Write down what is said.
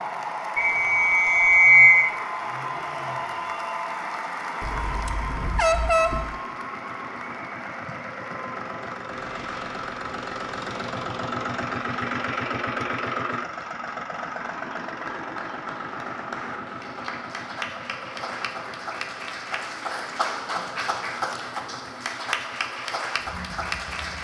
(no speech)